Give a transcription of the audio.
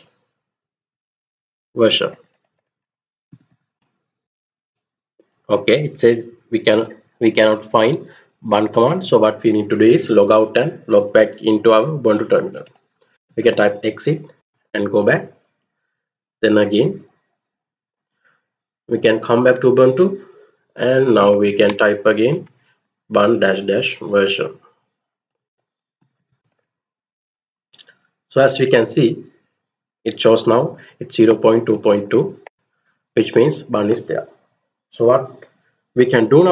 version. Okay, it says we cannot find one command. So what we need to do is log out and log back into our Ubuntu terminal. We can type exit and go back. Then again we can come back to Ubuntu, and now we can type again /version. So as we can see, it shows now it's 0.2.2, which means 1 is there. So what we can do now